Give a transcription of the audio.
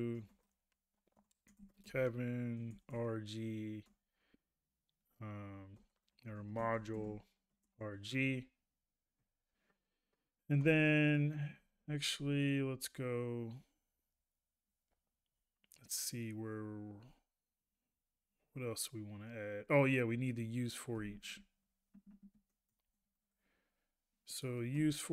Kevin RG or module RG. And then actually let's see what else we want to add. Oh yeah, we need the use for each. So use for